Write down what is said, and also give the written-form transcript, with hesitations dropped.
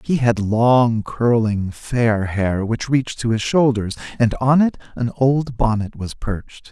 He had long, curling, fair hair which reached to his shoulders, and on it an old bonnet was perched.